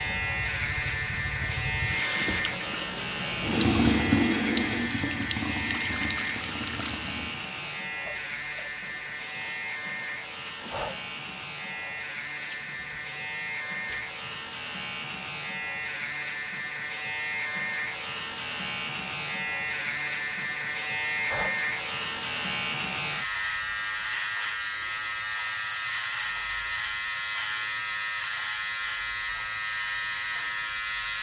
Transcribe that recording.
(no speech)